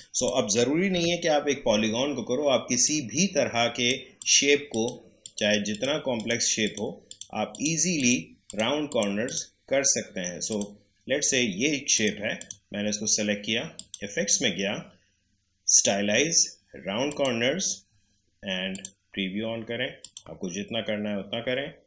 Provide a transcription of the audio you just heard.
सो अब ज़रूरी नहीं है कि आप एक पॉलीगॉन को करो, आप किसी भी तरह के शेप को, चाहे जितना कॉम्प्लेक्स शेप हो, आप इजीली राउंड कॉर्नर्स कर सकते हैं। सो लेट्स से ये एक शेप है, मैंने इसको सेलेक्ट किया, इफेक्ट्स में गया, stylise round corners and preview on करें। आपको जितना करना है उतना करें।